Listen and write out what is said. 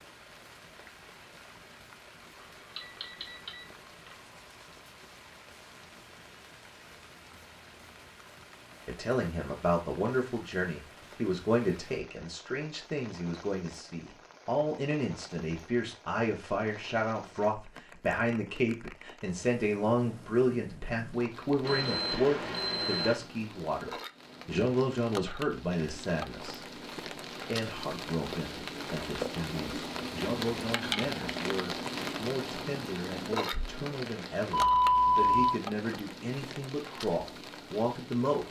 And telling him about the wonderful journey he was going to take and the strange things he was going to see. All in an instant, a fierce eye of fire shot out froth behind the cape and sent a long, brilliant pathway quivering athwart the dusky water. Jean Valjean was hurt by this sadness and heartbroken at this news. Jean Valjean's manners were more tender and more paternal than ever, that he could never do anything but crawl, walk at the most,